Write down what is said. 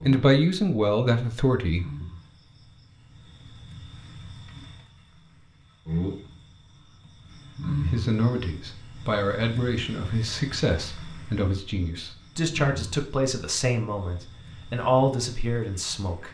and by using well that authority. His enormities, by our admiration of his success and of his genius. Discharges took place at the same moment, and all disappeared in smoke.